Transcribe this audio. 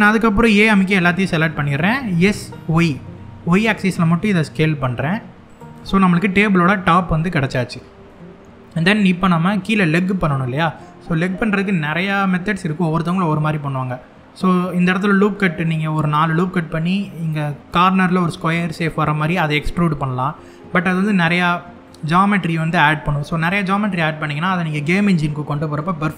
நான் அதுக்கப்புறம் ஏ அமைக்க எல்லாத்தையும் செலக்ட் பண்ணிடுறேன். எஸ் ஒய் ஆக்சிஸில் மட்டும் இதை ஸ்கேல் பண்ணுறேன். ஸோ நம்மளுக்கு டேபிளோட டாப் வந்து கிடச்சாச்சு. அண்ட் தென் இப்போ நம்ம கீழே லெக் பண்ணணும் இல்லையா? ஸோ லெக் பண்ணுறதுக்கு நிறையா மெத்தட்ஸ் இருக்குது, ஒவ்வொருத்தவங்களும் ஒரு மாதிரி பண்ணுவாங்க. ஸோ இந்த இடத்துல லூப் கட் நீங்கள் ஒரு 4 லூப் கட் பண்ணி இங்கே கார்னரில் ஒரு ஸ்கொயர் ஷேப் வர மாதிரி அதை எக்ஸ்ட்ரூட் பண்ணலாம். பட் அது வந்து நிறையா ஜாமெட்ரி வந்து ஆட் பண்ணும். ஸோ நிறைய ஜாமெட்ரி ஆட் பண்ணிங்கன்னா அதை நீங்கள் கேம் இன்ஜினுக்கு கொண்டு போகிறப்ப